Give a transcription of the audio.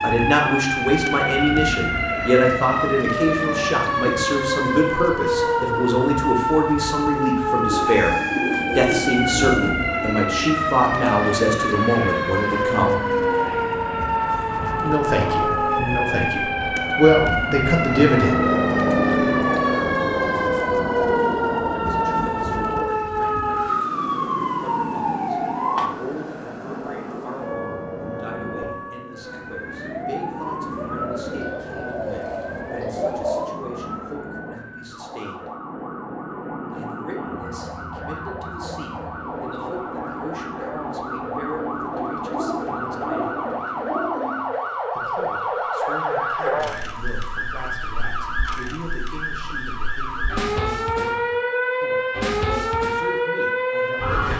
I did not wish to waste my ammunition, yet I thought that an occasional shot might serve some good purpose if it was only to afford me some relief from despair. Death seemed certain, and my chief thought now was as to the moment when it would come. No, thank you. No, thank you. Well, they cut the dividend. Vague thoughts of final escape came and went, but in such a situation hope could not be sustained. I have written this and committed it to the sea, in the hope that the ocean currents may bear it within the reach of Simon's pen. The clerk, swearing at a typewriter at will from brass to wax, revealed the inner sheath of the paper. Preserve me, I have written.